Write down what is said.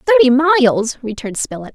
30 miles, returned Spilett.